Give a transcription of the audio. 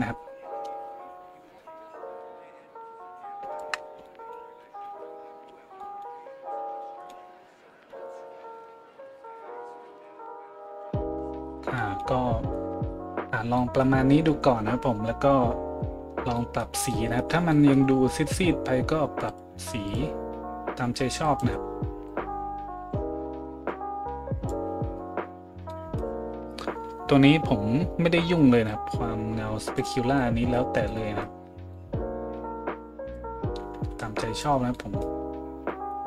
นะครับก็ลองประมาณนี้ดูก่อนนะครับผมแล้วก็ลองปรับสีนะครับถ้ามันยังดูซีดๆไปก็ปรับสีตามใจชอบนะครับตัวนี้ผมไม่ได้ยุ่งเลยนะครับความเงาสเปคิวล่านี้แล้วแต่เลยนะครับตามใจชอบนะผม